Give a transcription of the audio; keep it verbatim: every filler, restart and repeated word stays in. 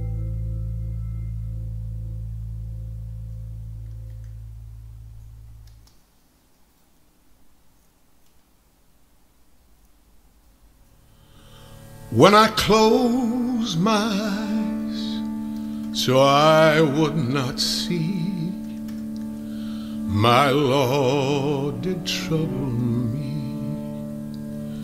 When I close my eyes so I would not see, my Lord did trouble me.